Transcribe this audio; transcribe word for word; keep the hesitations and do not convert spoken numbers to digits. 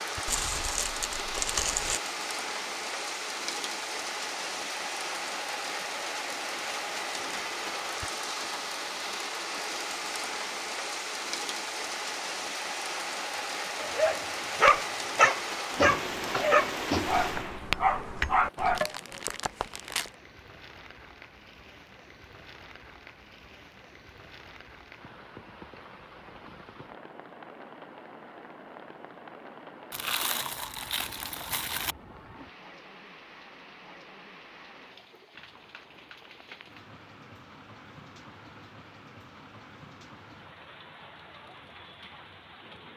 (no speech)